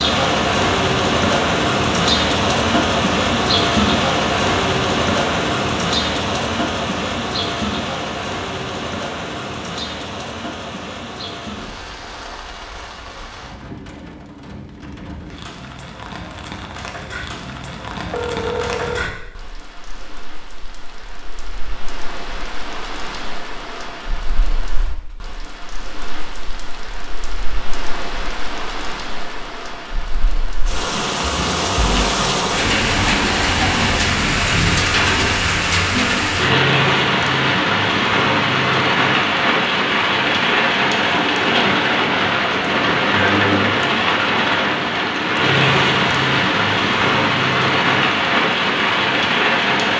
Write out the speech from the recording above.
(no speech)